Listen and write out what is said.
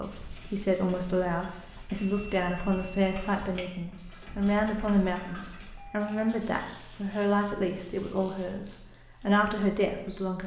he said almost aloud, as he looked down upon the fair sight beneath him, and round upon the mountains, and remembered that, for her life at least, it was all hers, and after her death would belong to